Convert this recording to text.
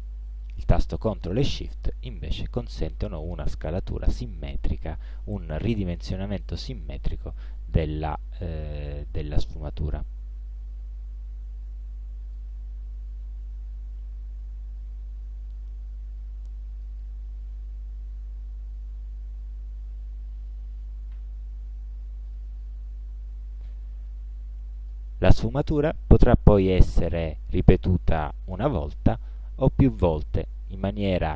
Il tasto CTRL e SHIFT invece consentono una scalatura simmetrica, un ridimensionamento simmetrico della sfumatura. La sfumatura potrà poi essere ripetuta una volta o più volte in maniera